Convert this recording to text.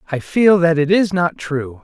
I feel that it is not true.